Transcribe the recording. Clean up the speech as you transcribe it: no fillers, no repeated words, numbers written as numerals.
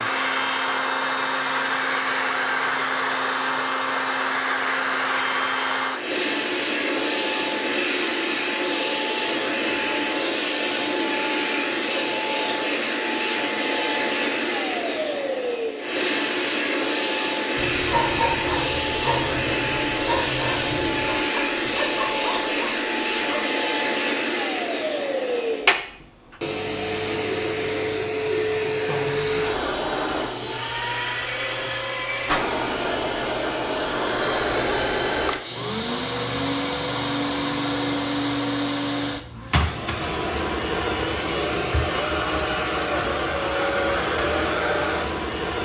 (no speech)